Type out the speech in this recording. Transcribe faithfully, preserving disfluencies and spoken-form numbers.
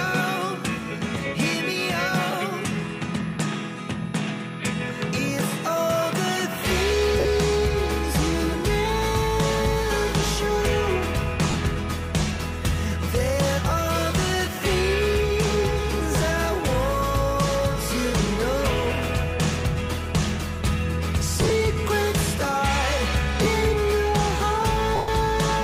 (no speech)